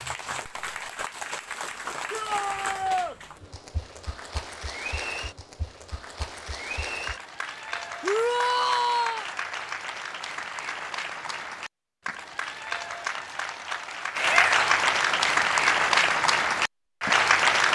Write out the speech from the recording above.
(no speech)